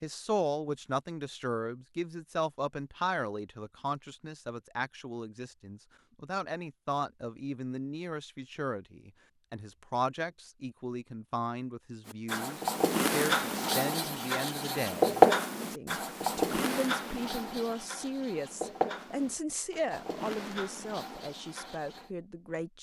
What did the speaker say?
His soul, which nothing disturbs, gives itself up entirely to the consciousness of its actual existence without any thought of even the nearest futurity, and his projects, equally confined with his views, scarce extend to the end of the day. To convince people who are serious and sincere. Olive herself, as she spoke, heard the great